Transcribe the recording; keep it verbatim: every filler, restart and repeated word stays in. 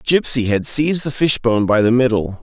Gypsy had seized the fishbone by the middle.